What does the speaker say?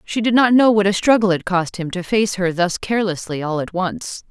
She did not know what a struggle it cost him to face her thus carelessly all at once.